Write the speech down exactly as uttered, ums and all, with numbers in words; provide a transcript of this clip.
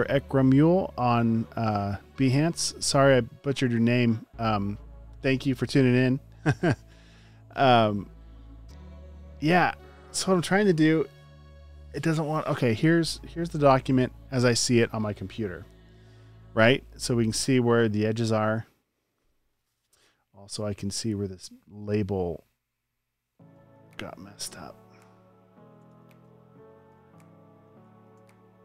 Ekramule on uh, Behance. Sorry I butchered your name. Um, thank you for tuning in. um, yeah, so what I'm trying to do, it doesn't want, okay, here's, here's the document as I see it on my computer, right? So we can see where the edges are. Also, I can see where this label got messed up.